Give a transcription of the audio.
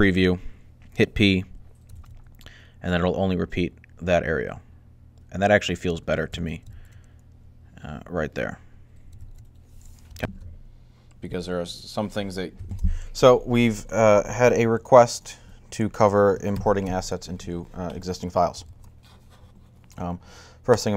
preview, hit P, and then it'll only repeat that area. And that actually feels better to me right there. Because there are some things that... So we've had a request to cover importing assets into existing files. First thing